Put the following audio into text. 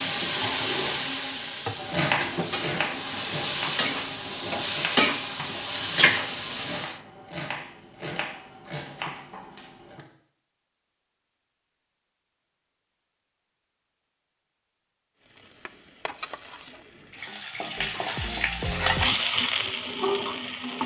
(no speech)